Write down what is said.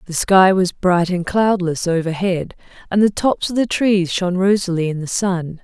The sky was bright and cloudless overhead, and the tops of the trees shone rosily in the sun.